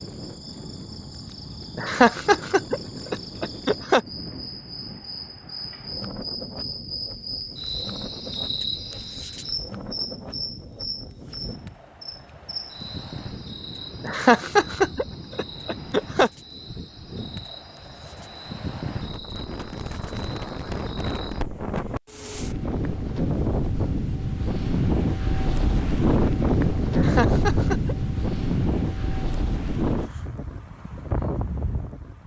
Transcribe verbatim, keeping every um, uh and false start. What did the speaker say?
(no speech)